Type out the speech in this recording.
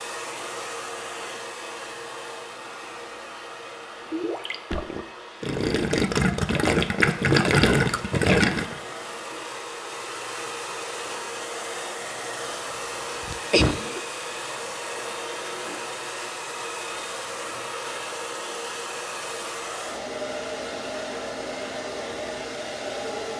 (no speech)